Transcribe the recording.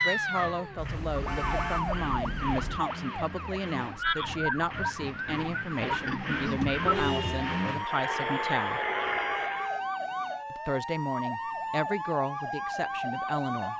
Grace Harlow felt a load lifted from her mind when Miss Thompson publicly announced that she had not received any information from either Mabel Allison or the Pi Sigma Tau. Thursday morning, every girl, with the exception of Eleanor,